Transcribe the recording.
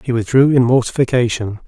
He withdrew in mortification.